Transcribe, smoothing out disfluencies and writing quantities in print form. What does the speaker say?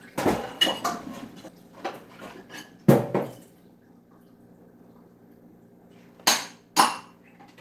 (no speech)